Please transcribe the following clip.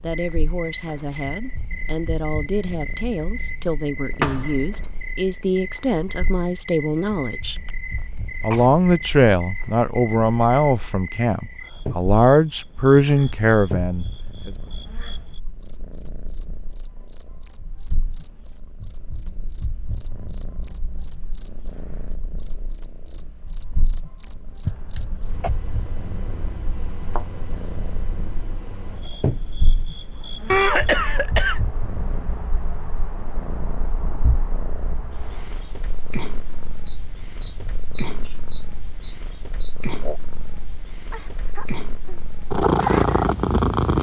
that every horse has a head, and that all did have tails till they were ill-used, is the extent of my stable knowledge. Along the trail, not over a mile from camp, a large Persian caravan has